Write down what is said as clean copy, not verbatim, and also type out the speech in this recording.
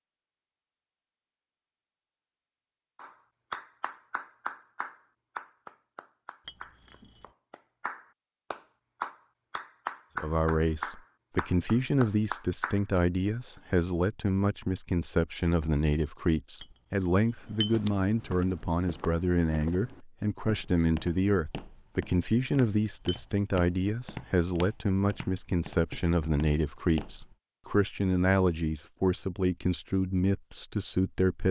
Of our race. The confusion of these distinct ideas has led to much misconception of the native Cretes. At length, the good mind turned upon his brother in anger and crushed him into the earth. The confusion of these distinct ideas has led to much misconception of the native Cretes. Christian analogies forcibly construed myths to suit their